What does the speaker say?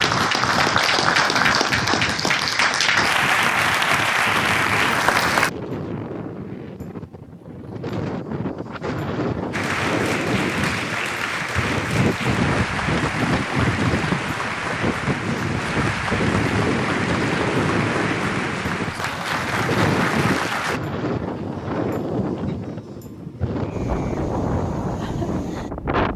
(no speech)